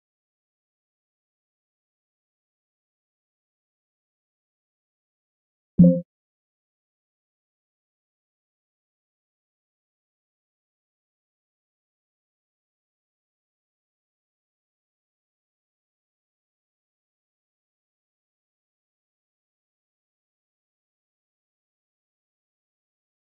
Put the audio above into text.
(no speech)